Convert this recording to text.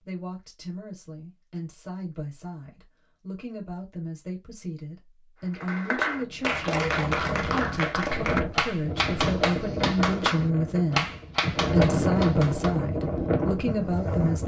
They walked timorously and side by side, looking about them as they proceeded, and on reaching the churchyard gate they halted to pluck up courage before opening the mansion within, and side by side, looking about them as